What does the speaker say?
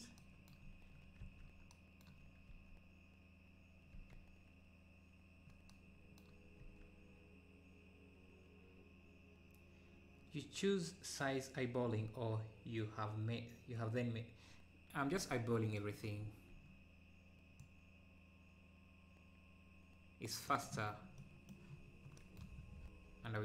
You choose size eyeballing, or you have then made. I'm just eyeballing everything. It's faster.